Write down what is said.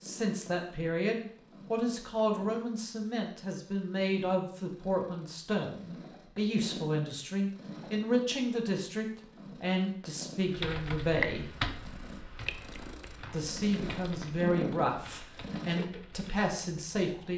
Since that period, what is called Roman cement has been made of the Portland stone, a useful industry, enriching the district and disfiguring the bay. The sea becomes very rough, and to pass in safety